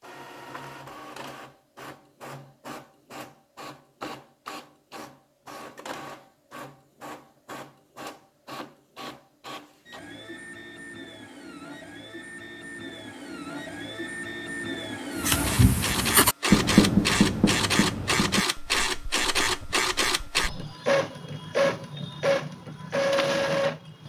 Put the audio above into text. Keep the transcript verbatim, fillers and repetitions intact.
(no speech)